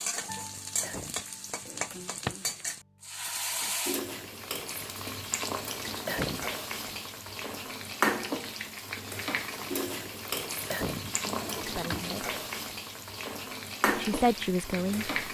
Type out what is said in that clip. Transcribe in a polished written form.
She said she was going.